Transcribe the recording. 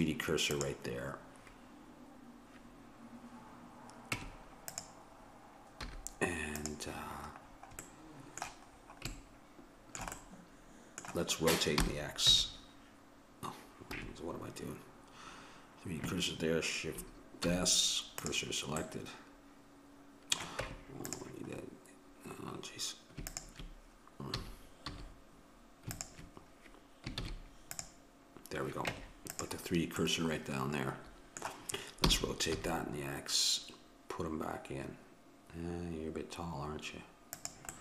3D cursor right there. And let's rotate the X. Oh, what am I doing? 3D cursor there, Shift S, cursor selected. Oh, I need that. Oh, jeez. There we go. Put the 3D cursor right down there. Let's rotate that in the X. Put them back in. You're a bit tall, aren't you?